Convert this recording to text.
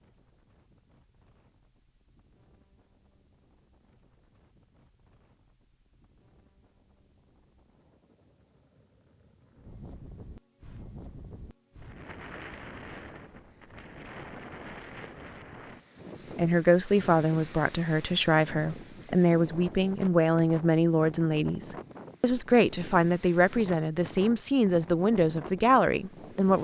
And her ghostly father was brought to her to shrive her, and there was weeping and wailing of many lords and ladies. This was great to find that they represented the same scenes as the windows of the gallery, and what